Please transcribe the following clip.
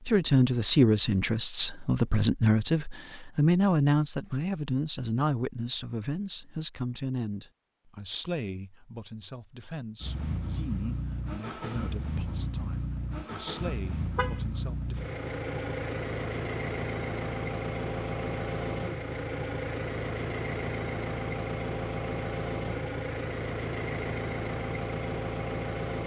To return to the serious interests of the present narrative, I may now announce that my evidence as an eyewitness of events has come to an end. I slay, but in self-defence. Ye make murder pastime. I slay, but in self-defence.